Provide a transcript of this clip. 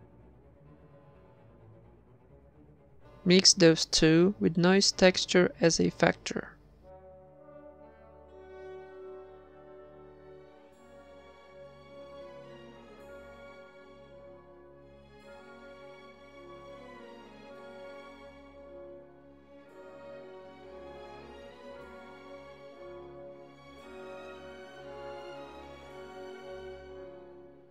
Mix those two with noise texture as a factor.